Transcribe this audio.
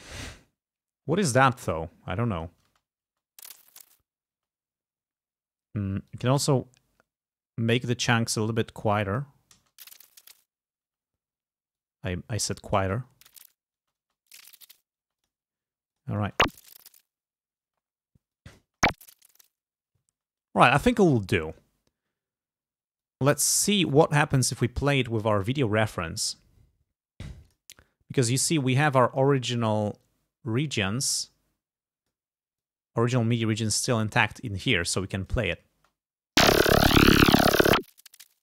What is that, though? I don't know. You can also make the chunks a little bit quieter. I said quieter. All right. Right, I think it will do. Let's see what happens if we play it with our video reference. Because you see, we have our original regions, original MIDI regions still intact in here, so we can play it.